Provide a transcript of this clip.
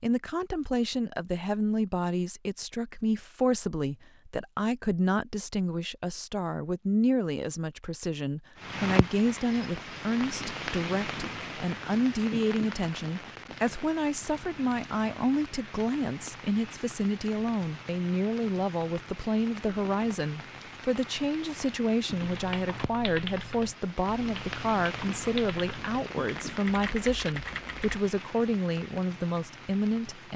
In the contemplation of the heavenly bodies, it struck me forcibly that I could not distinguish a star with nearly as much precision when I gazed on it with earnest, direct, and undeviating attention as when I suffered my eye only to glance in its vicinity alone, nearly level with the plane of the horizon. For the change of situation which I had acquired had forced the bottom of the car considerably outwards from my position, which was accordingly one of the most imminent